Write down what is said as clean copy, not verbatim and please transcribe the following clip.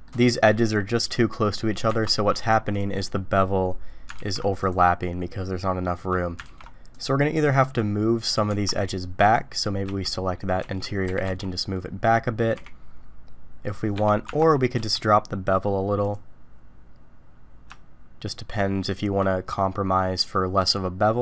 These edges are just too close to each other, so what's happening is the bevel is overlapping because there's not enough room. So we're going to either have to move some of these edges back, so maybe we select that interior edge and just move it back a bit if we want, or we could just drop the bevel a little. Just depends if you want to compromise for less of a bevel.